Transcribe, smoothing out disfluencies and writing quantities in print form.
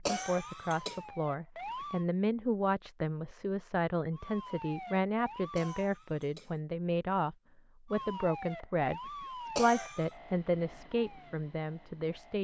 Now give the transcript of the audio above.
and forth across the floor, and the men who watched them with suicidal intensity ran after them barefooted when they made off with a broken thread, spliced it, and then escaped from them to their station.